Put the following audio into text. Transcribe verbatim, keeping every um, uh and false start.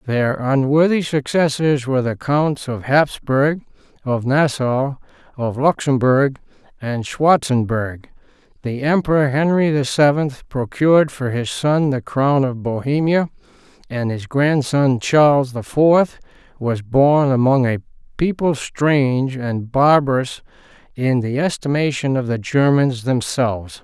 Their unworthy successors were the Counts of Habsburg, of Nassau, of Luxembourg, and Schwarzenberg. The Emperor Henry the Seventh procured for his son the crown of Bohemia, and his grandson Charles the Fourth was born among a people strange and barbarous in the estimation of the Germans themselves.